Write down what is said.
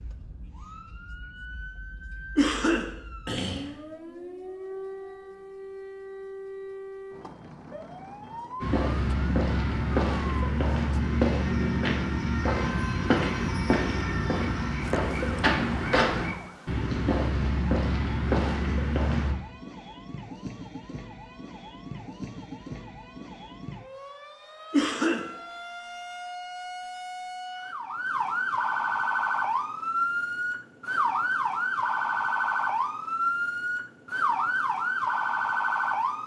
(no speech)